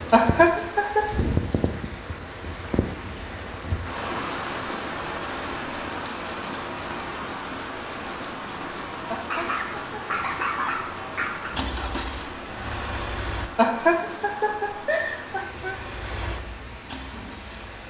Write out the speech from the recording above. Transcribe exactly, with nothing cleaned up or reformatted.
(no speech)